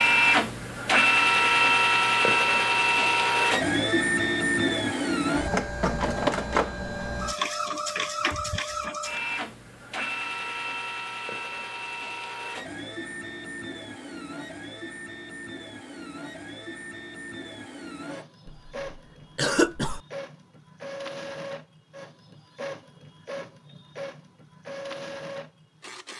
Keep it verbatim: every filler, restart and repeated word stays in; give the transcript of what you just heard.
(no speech)